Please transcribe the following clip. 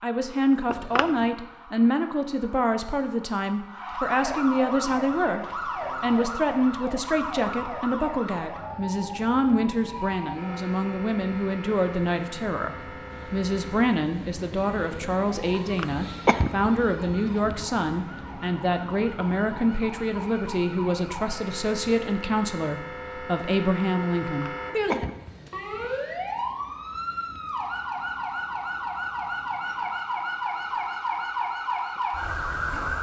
I was handcuffed all night and manacled to the bars part of the time for asking the others how they were, and was threatened with a straitjacket and a buckle gag. Mrs. John Winters Brannan was among the women who endured the night of terror. Mrs. Brannan is the daughter of Charles A. Dana, founder of the New York Sun, and that great American patriot of liberty who was a trusted associate and counselor of Abraham Lincoln.